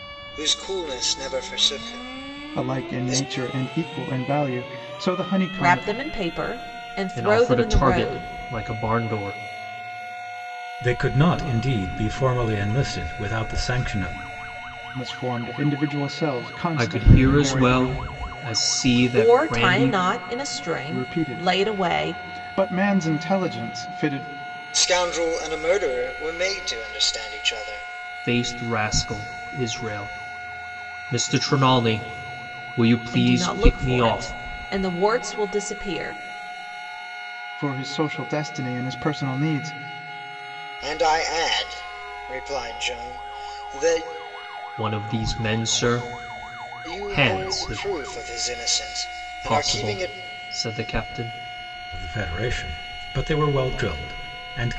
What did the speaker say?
whose coolness never forsook him. Alike in nature and equal in value, so the honeycomb... Wrap them in paper and throw them in the road. Like a barn door. They could not, indeed, be formally enlisted without the sanction of... was formed of individual cells constantly... I could hear as well as see that or tie a knot in a string, repeated. Laid away. But man's intelligence fitted... Scoundrel and a murderer were made to understand each other. Faced rascal, Israel. Mr. Trelawney, will you please pick me off? And the warts will disappear. For his social destiny and his personal needs. And I add, replied Joan, that... One of these men, sir? You hold proof of his innocence. Possible, said the captain. Of the Federation, but they were well drilled, and